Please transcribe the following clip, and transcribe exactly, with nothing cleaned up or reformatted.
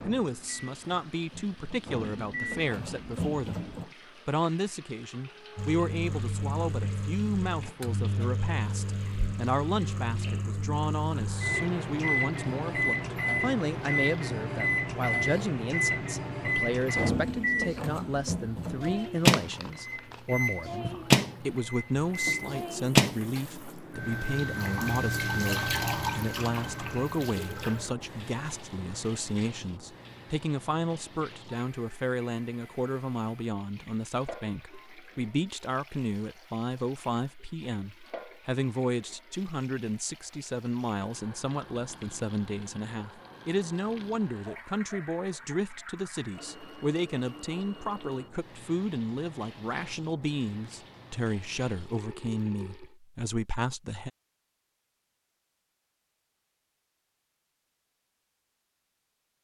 Canoeists must not be too particular about the fare set before them, but on this occasion, we were able to swallow but a few mouthfuls of the repast, and our lunch basket was drawn on as soon as we were once more afloat. Finally, I may observe that, while judging the incense, a player is expected to take not less than three inhalations, or more than five. It was with no slight sense of relief that we paid our modest bill, and at last broke away from such ghastly associations, taking a final spurt down to a ferry landing a quarter of a mile beyond, on the south bank. We beached our canoe at five oh five p m, having voyaged two hundred sixty-seven miles in somewhat less than seven days and a half. It is no wonder that country boys drift to the cities, where they can obtain properly cooked food and live like rational beings. Terry's shudder overcame me as we passed the head